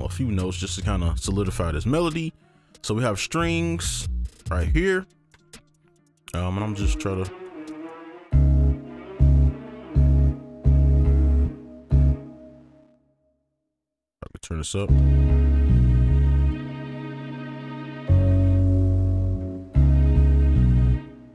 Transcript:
a few notes just to kind of solidify this melody. So we have strings right here. And I'm just trying to. Turn this up.